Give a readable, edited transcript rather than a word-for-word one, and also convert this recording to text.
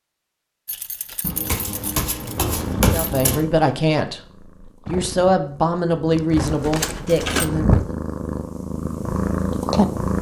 I'm angry, but I can't. You're so abominably reasonable. Dick.